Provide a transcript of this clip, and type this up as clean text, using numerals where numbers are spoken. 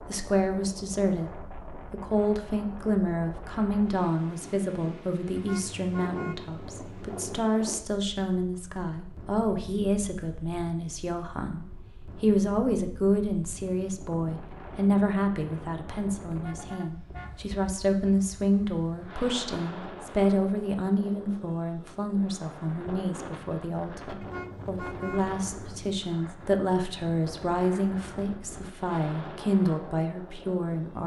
The square was deserted. The cold, faint glimmer of coming dawn was visible over the eastern mountain tops, but stars still shone in the sky. Oh, he is a good man, is Johann. He was always a good and serious boy, and never happy without a pencil in his hand. She thrust open the swing door, pushed in, sped over the uneven floor, and flung herself on her knees before the altar. Her last petitions that left her as rising flakes of fire kindled by her pure and